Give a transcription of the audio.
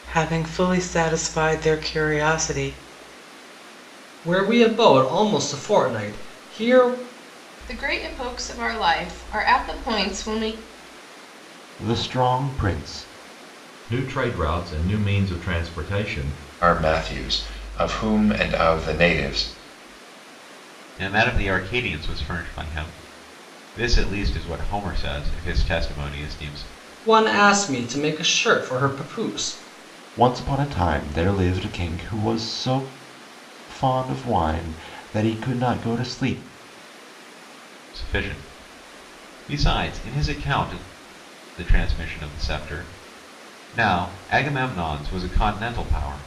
having fully satisfied their curiosity. Where we abode almost a fortnight, here the great epochs of our life are at the points when we... The strong prince. New trade routes and new means of transportation are Matthew's, of whom and of the natives. And that of the Arcadians was furnished by him. This at least is what Homer says, if his testimony is deemed. One asked me to make a shirt for her papoose. Once upon a time there lived a king who was so fond of wine that he could not go to sleep. Sufficient. Besides, in his account of the transmission of the scepter, now Agamemnon's was a continental power,